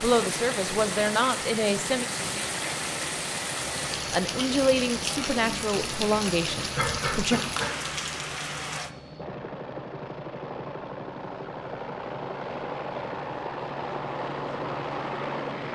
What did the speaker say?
below the surface, was there not in an undulating supernatural prolongation?